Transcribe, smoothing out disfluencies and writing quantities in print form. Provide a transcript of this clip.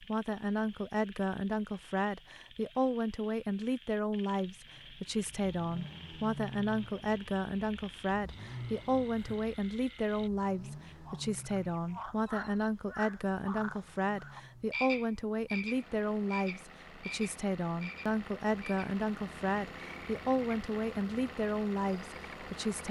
Mother and Uncle Edgar and Uncle Fred, they all went away and lived their own lives, but she stayed on. Mother and Uncle Edgar and Uncle Fred, they all went away and lived their own lives, but she stayed on. Mother and Uncle Edgar and Uncle Fred, they all went away and lived their own lives, but she stayed on. Uncle Edgar and Uncle Fred, they all went away and lived their own lives, but she stayed on.